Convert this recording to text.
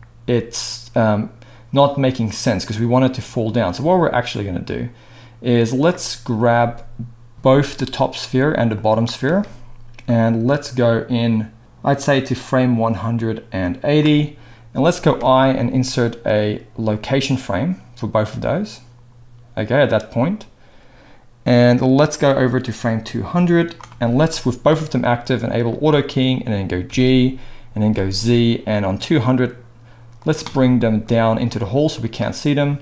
it's not making sense because we want it to fall down. So what we're actually going to do is let's grab both the top sphere and the bottom sphere, and let's go in, I'd say, to frame 180, and let's go I and insert a location frame for both of those. Okay, at that point. And let's go over to frame 200, and let's, with both of them active, enable auto keying, and then go G, and then go Z, and on 200, let's bring them down into the hole so we can't see them.